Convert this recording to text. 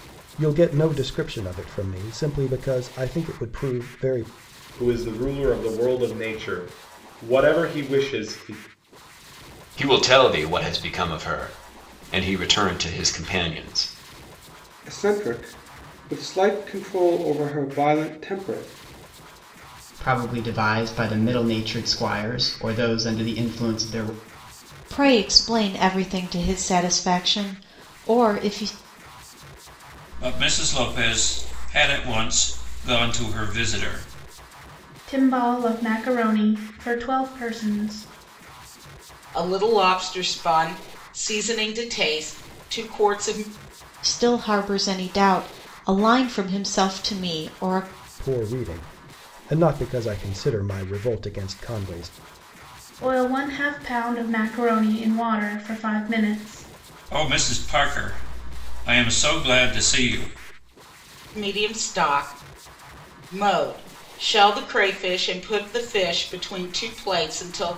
You'll get no description of it from me, simply because I think it would prove very... Who is the ruler of the world of nature. Whatever he wishes, he will tell thee what has become of her. And he returned to his companions. Eccentric, with slight control over her violent temper. Probably devised by the middle-natured squires, or those under the influence of their... Pray explain everything to his satisfaction, or if you... But Mrs. Lopez had at once gone to her visitor. Timbale of macaroni for 12 persons. A little lobster spun, seasoning to taste, 2 quarts of... Still harbors any doubt, a line from himself to me, or a... Poor reading, and not because I consider my revolt against Conway's... Boil 1/2 pound of macaroni in water for 5 minutes. Oh, Mrs. Parker, I am so glad to see you. Medium stock. Mode. Shell the crayfish and put the fish between 2 plates until